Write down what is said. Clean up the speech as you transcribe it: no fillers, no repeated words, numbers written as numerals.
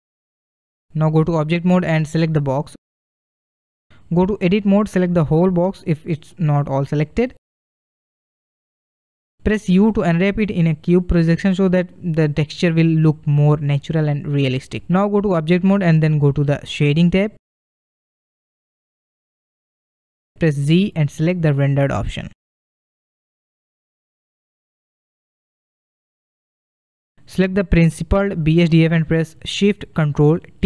Now go to object mode and select the box. Go to edit mode, select the whole box if it's not all selected. Press U to unwrap it in a cube projection so that the texture will look more natural and realistic. Now go to object mode and then go to the shading tab. Press Z and select the rendered option. Select the principled BSDF and press Shift Ctrl T.